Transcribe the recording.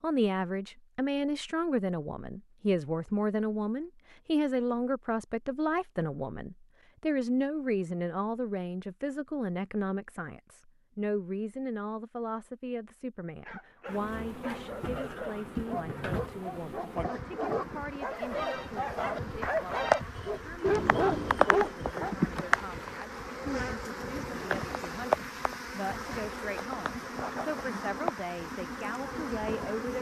On the average, a man is stronger than a woman. He is worth more than a woman. He has a longer prospect of life than a woman. There is no reason in all the range of physical and economic science, no reason in all the philosophy of the Superman, why he should give his place in the lifeboat to a woman. A particular party of Indians who followed this law but to go straight home. So for several days they galloped away over the